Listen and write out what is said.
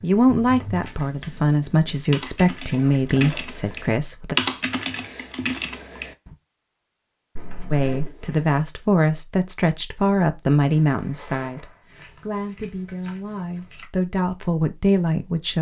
"You won't like that part of the fun as much as you expect to, maybe," said Chris, with a way to the vast forest that stretched far up the mighty mountainside. Glad to be there alive, though doubtful what daylight would show